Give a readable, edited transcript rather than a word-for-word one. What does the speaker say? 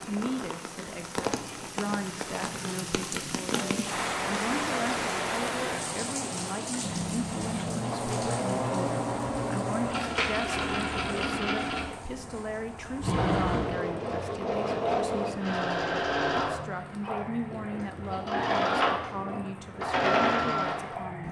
Neither, said Egbert, drawing staff of notepaper toward me. I'm going to write the title of every enlightened, influential newspaper in the kingdom. I'm going to suggest we introduce sort of epistolary truce law during the festivities of Christmas and New Year. Struck and gave me warning that love and kindness were calling you to restrain your delights upon me.